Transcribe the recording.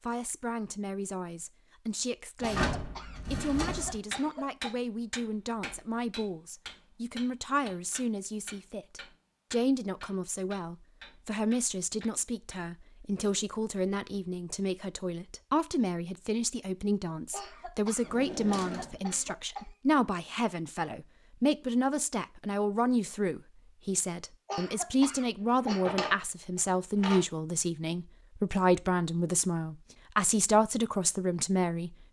Fire sprang to Mary's eyes, and she exclaimed, "If your Majesty does not like the way we do and dance at my balls, you can retire as soon as you see fit." Jane did not come off so well, for her mistress did not speak to her until she called her in that evening to make her toilet. After Mary had finished the opening dance, there was a great demand for instruction. "Now, by heaven, fellow, make but another step and I will run you through," he said. "Is pleased to make rather more of an ass of himself than usual this evening," replied Brandon with a smile, as he started across the room to Mary,